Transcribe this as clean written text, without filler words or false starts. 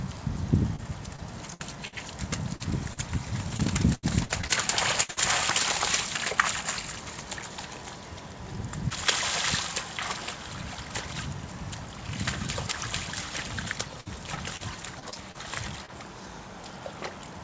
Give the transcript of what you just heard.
(no speech)